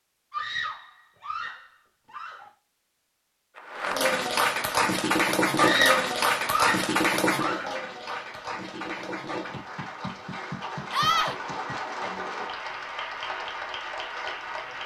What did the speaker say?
(no speech)